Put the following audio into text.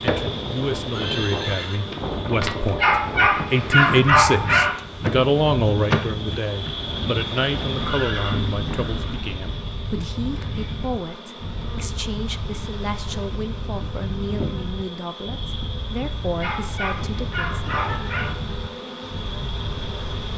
U.S. Military Academy, West Point, 1886. I got along all right during the day, but at night on the color line my troubles began. Would he, a poet, exchange the celestial windfall for a meal in a new doublet? Therefore he said to the principal,